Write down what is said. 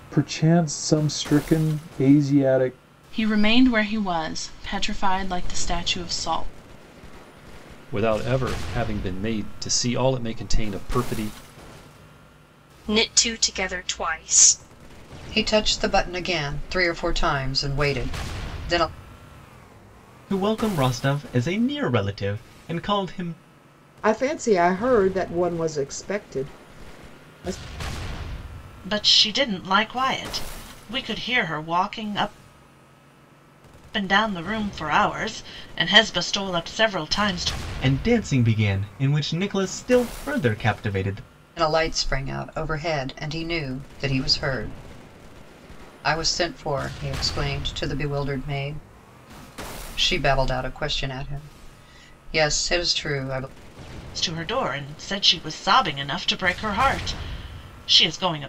Perchance some stricken Asiatic... He remained where he was, petrified like the statue of salt, without ever having been made to see all it may contain of perfidy. Knit two together twice. He touched the button again 3 or 4 times and waited. Then who welcomed Rostov as a near relative and called him... I fancy I heard that one was expected. But she didn't lie quiet. We could hear her walking up and down the room for hours, and Hesba stole up several times and dancing began, in which Nicholas still further captivated. And a light sprang out overhead, and he knew that he was heard. I was sent for, he exclaimed to the bewildered maid. She babbled out a question at him. Yes, it is true. I to her door and said she was sobbing enough to break her heart. She is going